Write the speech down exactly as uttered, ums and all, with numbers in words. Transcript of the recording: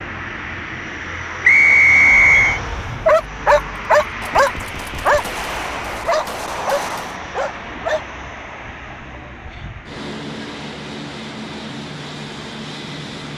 (no speech)